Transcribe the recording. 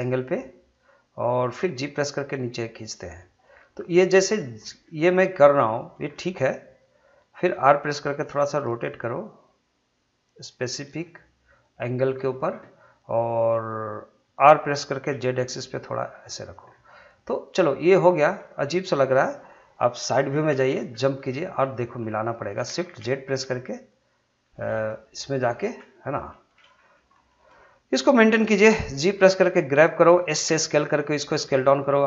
Angle पे और फिर जी प्रेस करके नीचे खींचते हैं। तो ये जैसे ये मैं कर रहा हूँ ये ठीक है। फिर आर प्रेस करके थोड़ा सा रोटेट करो स्पेसिफिक एंगल के ऊपर और आर प्रेस करके जेड एक्सिस पे थोड़ा ऐसे रखो। तो चलो ये हो गया, अजीब सा लग रहा है। आप साइड व्यू में जाइए, जंप कीजिए और देखो मिलाना पड़ेगा। शिफ्ट जेड प्रेस करके इसमें जाके, है ना, इसको मेंटेन कीजिए। जी प्रेस करके ग्रैब करो, एस से स्केल करके इसको स्केल डाउन करो।